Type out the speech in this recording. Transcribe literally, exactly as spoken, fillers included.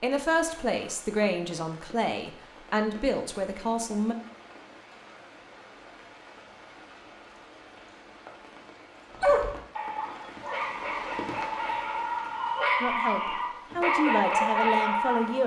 In the first place, the Grange is on clay, and built where the castle... M What help? How would you like to have a lamb follow you